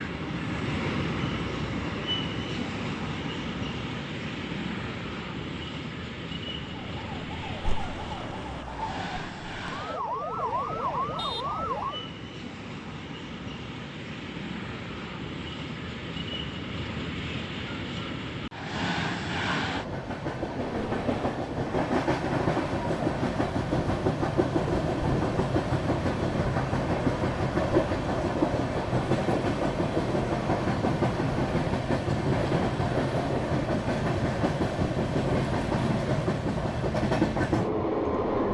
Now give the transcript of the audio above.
(no speech)